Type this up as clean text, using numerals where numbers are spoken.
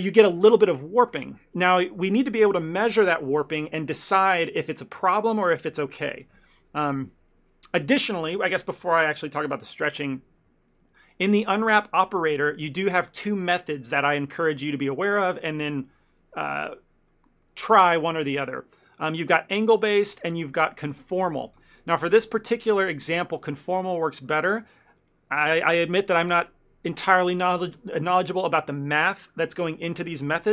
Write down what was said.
you get a little bit of warping. Now, we need to be able to measure that warping and decide if it's a problem or if it's okay. Additionally, I guess before I actually talk about the stretching, in the unwrap operator, you do have 2 methods that I encourage you to be aware of, and then try one or the other. You've got angle-based and you've got conformal. Now, for this particular example, conformal works better. I admit that I'm not entirely knowledgeable about the math that's going into these methods.